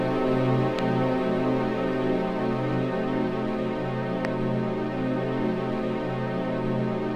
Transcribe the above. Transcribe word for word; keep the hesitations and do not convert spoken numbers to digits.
(no speech)